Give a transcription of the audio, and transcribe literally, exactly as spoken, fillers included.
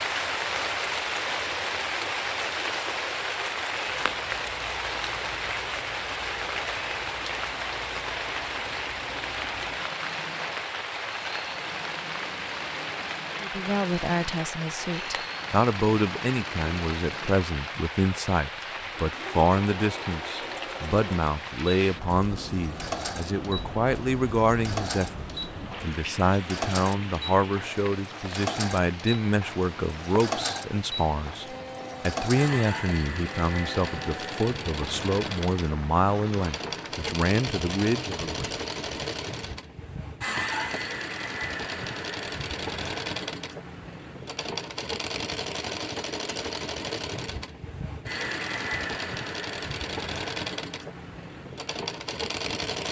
It would be well with Aretas and his suite. Not a boat of any kind was at present within sight, but far in the distance Budmouth lay upon the sea, as it were quietly regarding his efforts, and beside the town the harbour showed its position by a dim meshwork of ropes and spars. At three in the afternoon he found himself at the foot of a slope more than a mile in length, which ran to the ridge of a great